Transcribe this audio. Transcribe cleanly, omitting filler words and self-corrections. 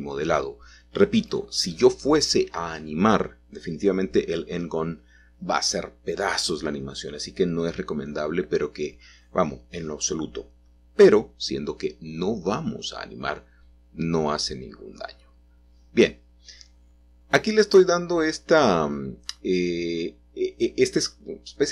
modelado. Repito, si yo fuese a animar, definitivamente el N-Gon va a hacer pedazos la animación, así que no es recomendable, pero que, vamos, en lo absoluto. Pero, siendo que no vamos a animar, no hace ningún daño. Bien, aquí le estoy dando esta especie